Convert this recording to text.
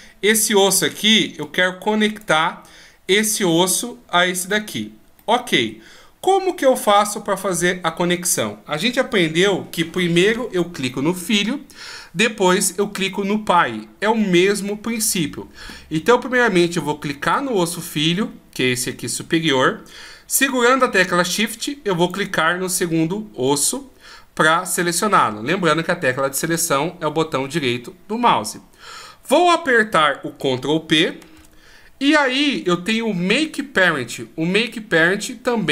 Esse osso aqui, eu quero conectar esse osso a esse daqui. Ok. Como que eu faço para fazer a conexão? A gente aprendeu que primeiro eu clico no filho, depois eu clico no pai. É o mesmo princípio. Então, primeiramente, eu vou clicar no osso filho, que é esse aqui superior. Segurando a tecla Shift, eu vou clicar no segundo osso para selecioná-lo. Lembrando que a tecla de seleção é o botão direito do mouse. Vou apertar o Ctrl P. E aí eu tenho o Make Parent. O Make Parent também